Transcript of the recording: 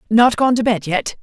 Not gone to bed yet?